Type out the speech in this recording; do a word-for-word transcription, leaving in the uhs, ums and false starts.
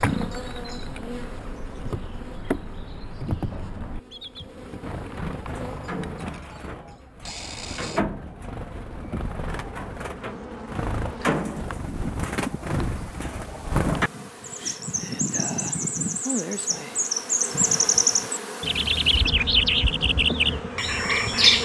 there's my